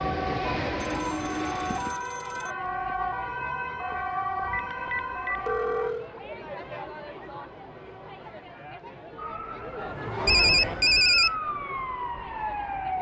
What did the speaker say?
(no speech)